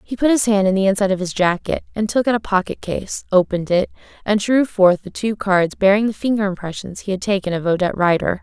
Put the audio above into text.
He put his hand in the inside of his jacket and took out a pocket case, opened it, and drew forth the 2 cards bearing the finger impressions he had taken of Odette Rider.